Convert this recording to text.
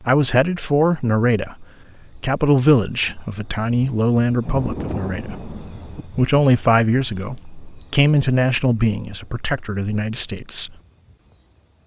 I was headed for Nareda, capital village of the tiny lowland republic of Nareda, which only 5 years ago came into national being as a protectorate of the United States.